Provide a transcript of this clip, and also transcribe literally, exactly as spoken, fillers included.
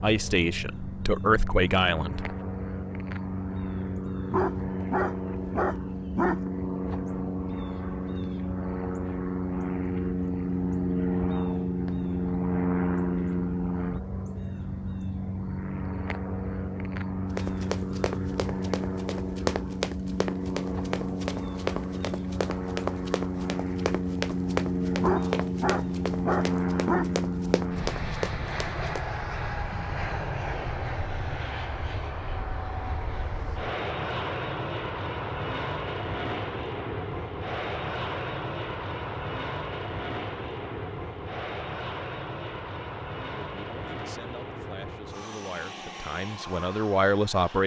Ice Station to Earthquake Island. Send out the flashes over the wire at times when other wireless operators